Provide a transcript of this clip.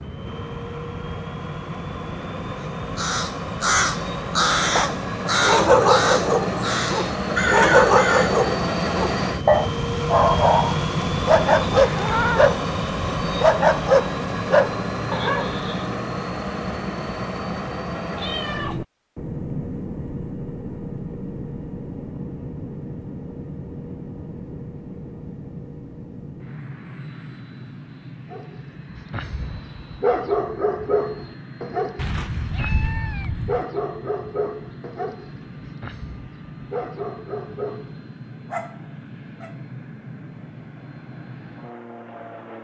(no speech)